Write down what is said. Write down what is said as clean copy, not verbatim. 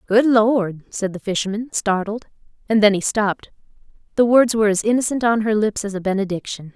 "Good Lord," said the fisherman, startled, and then he stopped. The words were as innocent on her lips as a benediction.